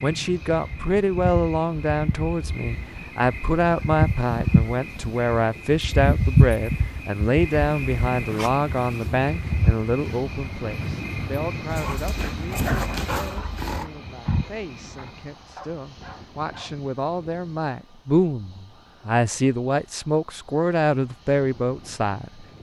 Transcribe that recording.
When she'd got pretty well along down towards me, I put out my pipe and went to where I fished out the bread and lay down behind a log on the bank in a little open place. They all crowded up and me my face and kept still, watching with all their might. Boom! I see the white smoke squirt out of the ferry boat's side.